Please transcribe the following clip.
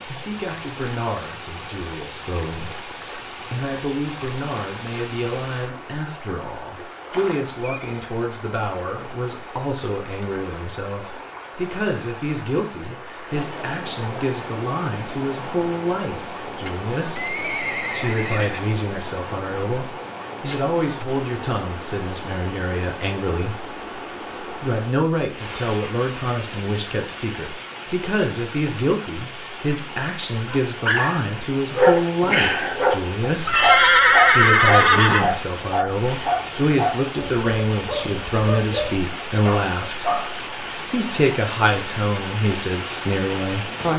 "To seek after Bernard," said Julius slowly. "And I believe Bernard may be alive after all." Julius, walking towards the bower, was also angry with himself. "Because if he is guilty, his action gives the lie to his whole life." "Julius," she replied, raising herself on her elbow. "You should always hold your tongue," said Miss Berengaria angrily. "You had no right to tell what Lord Conniston wished kept secret." "Because if he is guilty, his action gives the lie to his whole life." "Julius," she replied, raising herself on her elbow. Julius looked at the ring which she had thrown at his feet, and laughed. "You take a high tone," he said sneeringly.